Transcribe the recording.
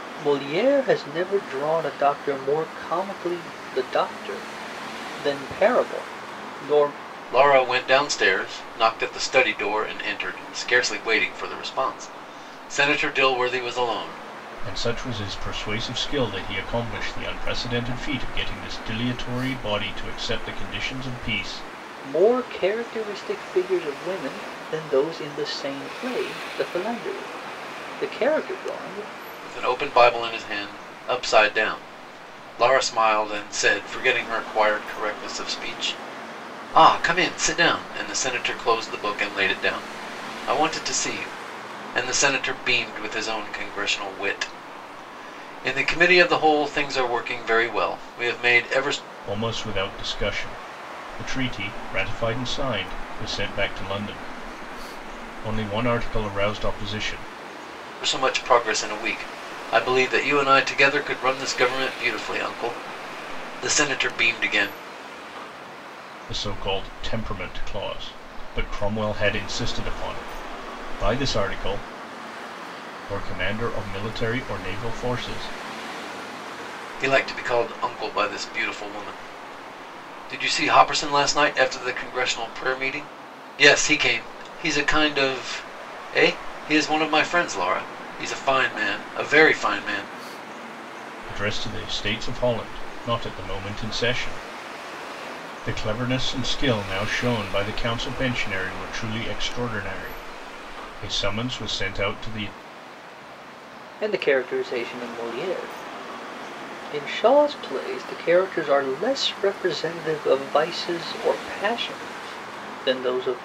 Molière has never drawn a doctor more comically the doctor than Paramore, nor... Laura went downstairs, knocked at the study door, and entered, scarcely waiting for the response. Senator Dilworthy was alone. And such was his persuasive skill that he accomplished the unprecedented feat of getting this dilatory body to accept the conditions of peace. More characteristic figures of women than those in the same play, The Philanderer. The character drawing... With an open Bible in his hand, upside down. Laura smiled and said, forgetting her acquired correctness of speech, "Ah, come in, sit down," and the senator closed the book and laid it down. "I wanted to see you." And the senator beamed with his own congressional wit. "In the committee of the whole, things are working very well. We have made almost without discussion. The treaty, ratified and signed, was sent back to London. Only one article aroused opposition. So much progress in a week. I believe that you and I together could run this government beautifully, Uncle." The senator beamed again. The so-called temperament clause, but Cromwell had insisted upon it. By this article, or commander of military or naval forces. He liked to be called Uncle by this beautiful woman. "Did you see Hopperson last night after the congressional prayer meeting?" "Yes, he came. He's a kind of... Eh? He is one of my friends, Laura. He's a fine man, a very fine man." Addressed to the Estates of Holland, not at the moment in session. The cleverness and skill now shown by the council pensionary were truly extraordinary. A summons was sent out to the... And the characterization of Molière. In Shaw's plays, the characters are less representative of vices or passions than those of